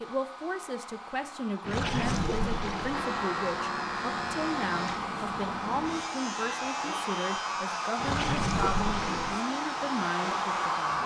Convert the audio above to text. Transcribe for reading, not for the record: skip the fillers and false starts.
It will force us to question a great metaphysical principle which, up till now, has been almost universally considered as governing the problem of the union of the mind with the body.